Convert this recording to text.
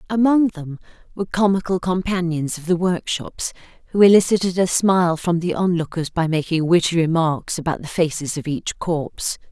Among them were comical companions of the workshops, who elicited a smile from the onlookers by making witty remarks about the faces of each corpse.